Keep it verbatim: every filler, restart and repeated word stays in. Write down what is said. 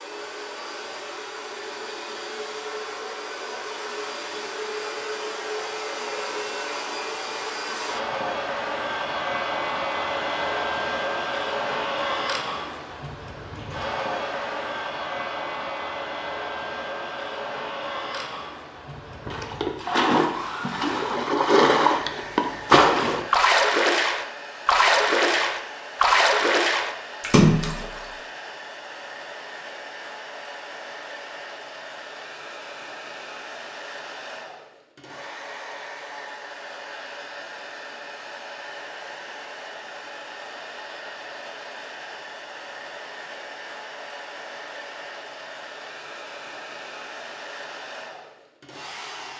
(no speech)